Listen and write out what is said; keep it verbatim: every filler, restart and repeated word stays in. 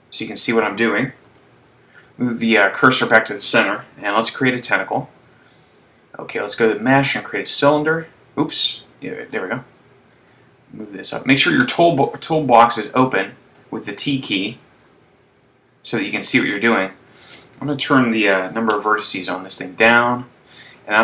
so you can see what I'm doing. Move the uh, cursor back to the center, and let's create a tentacle. Okay, let's go to mesh and create a cylinder. Oops, yeah, there we go. Move this up. Make sure your tool toolbox is open with the T key so that you can see what you're doing. I'm going to turn the uh, number of vertices on this thing down.